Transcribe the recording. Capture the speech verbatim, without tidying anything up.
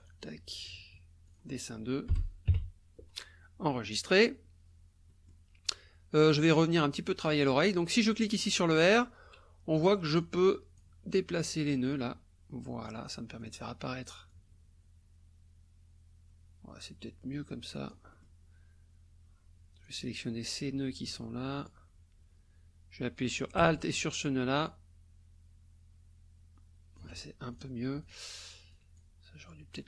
Tac. Dessin deux. Enregistré. Euh, je vais revenir un petit peu travailler à l'oreille. Donc si je clique ici sur le R, on voit que je peux déplacer les nœuds là. Voilà, ça me permet de faire apparaître. Ouais, c'est peut-être mieux comme ça. Je vais sélectionner ces nœuds qui sont là. Je vais appuyer sur Alt et sur ce nœud là. Ouais, c'est un peu mieux. Ça, j'aurais dû peut-être